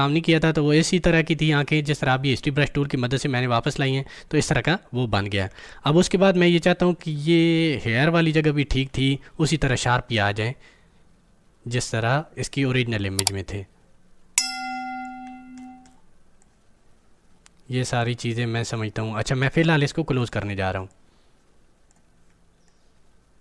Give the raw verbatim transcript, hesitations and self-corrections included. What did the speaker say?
काम नहीं किया था, तो वो इसी तरह की थी आंखें जिस तरह अभी हिस्ट्री ब्रश टूल की मदद से मैंने वापस लाई हैं, तो इस तरह का वो बन गया। अब उसके बाद मैं ये चाहता हूँ कि ये हेयर वाली जगह भी ठीक थी, उसी तरह शार्प ही आ जाए जिस तरह इसकी ओरिजिनल इमेज में थे। ये सारी चीज़ें मैं समझता हूँ। अच्छा, मैं फ़िलहाल इसको क्लोज़ करने जा रहा हूँ।